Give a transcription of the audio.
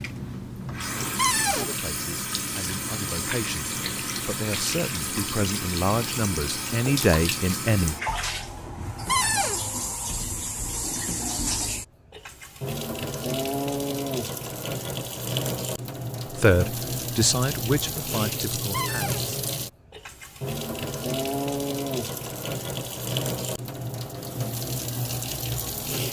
other places and in other locations, but they are certain to be present in large numbers any day in any. Third, decide which of the 5 typical hands.